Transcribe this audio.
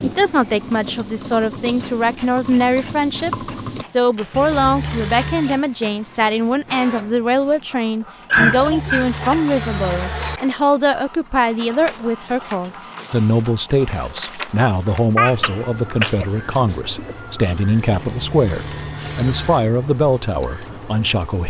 It does not take much of this sort of thing to wreck an ordinary friendship. So before long, Rebecca and Emma Jane sat in one end of the railway train and going to and from Riverboro, and Huldah occupied the other with her court. The noble State House, now the home also of the Confederate Congress, standing in Capitol Square, and the spire of the bell tower on Shockoe Hill.